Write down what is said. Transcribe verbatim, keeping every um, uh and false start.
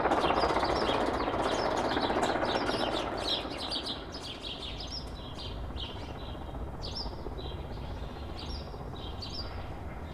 (no speech)